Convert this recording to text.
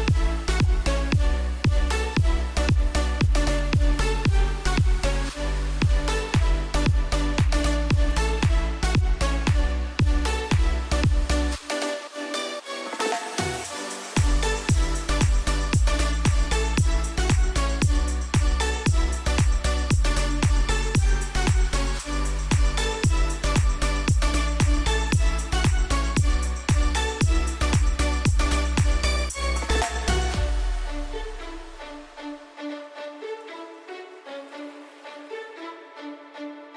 (no speech)